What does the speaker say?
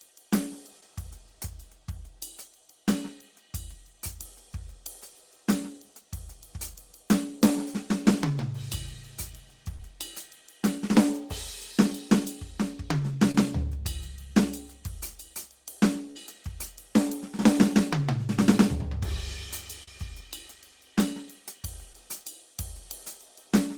(no speech)